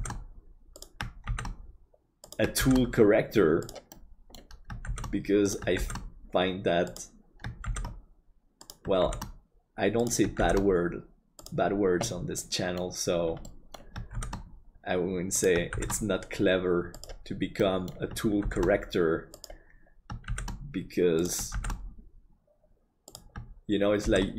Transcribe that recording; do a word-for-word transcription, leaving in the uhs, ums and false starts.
a tool corrector, because I find that, well, I don't say bad word, bad words on this channel, so I wouldn't say it's not clever to become a tool corrector, because, you know, it's like